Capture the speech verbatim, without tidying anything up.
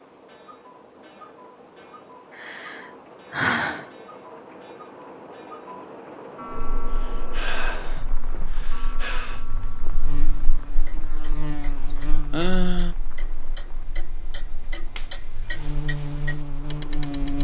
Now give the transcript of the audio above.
Uh,